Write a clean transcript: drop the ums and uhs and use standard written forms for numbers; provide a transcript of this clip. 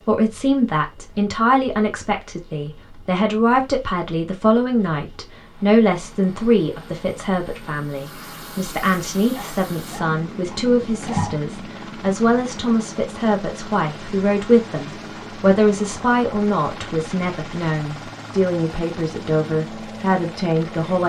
For it seemed that, entirely unexpectedly, there had arrived at Padley the following night no less than 3 of the Fitzherbert family, Mr. Anthony, the 7th son, with 2 of his sisters, as well as Thomas Fitzherbert's wife, who rode with them. Whether as a spy or not was never known. Stealing the papers at Dover had obtained the whole